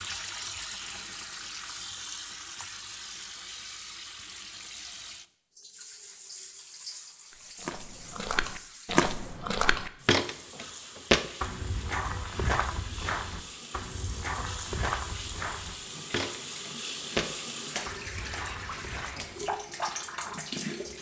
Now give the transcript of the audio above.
(no speech)